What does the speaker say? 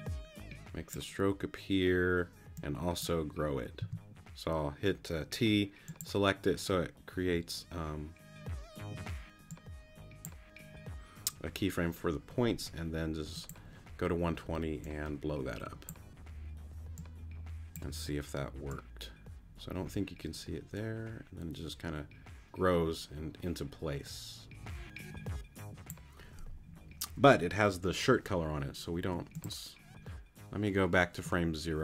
make the stroke appear, and also grow it. So I'll hit T, select it so it creates a keyframe for the points, and then just go to 120 and blow that up and see if that worked. So I don't think you can see it there, and then it just kind of grows into place. But it has the shirt color on it, so we don't. Let me go back to frame 0.